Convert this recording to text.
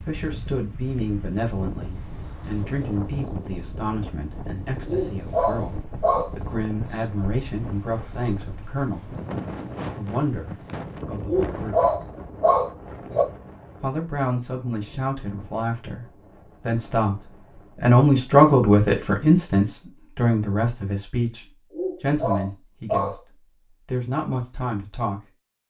Fisher stood beaming benevolently, and drinking deep of the astonishment and ecstasy of the girl, the grim admiration and gruff thanks of the colonel, the wonder of the whole group. Father Brown suddenly shouted with laughter, then stopped, and only struggled with it for instants during the rest of his speech. "Gentlemen," he gasped, "there's not much time to talk.